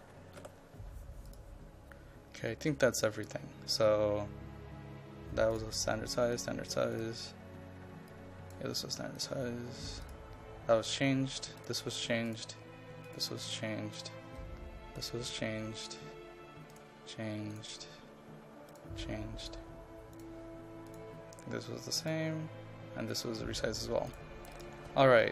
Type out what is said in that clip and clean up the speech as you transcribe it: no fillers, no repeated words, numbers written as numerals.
Okay, I think that's everything. So that was a standard size. Yeah, this was standard size. That was changed. This was changed. This was changed. This was changed. Changed. Changed. This was the same, and this was resized as well. Alright,